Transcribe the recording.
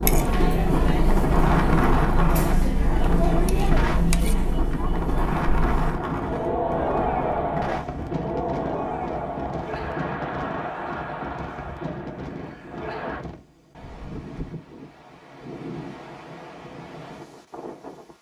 (no speech)